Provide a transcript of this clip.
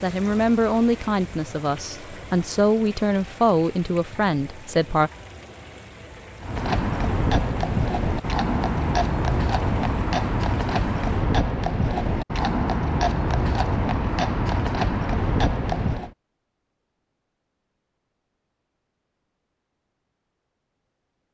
let him remember only kindness of us, and so we turn a foe into a friend, said Parker.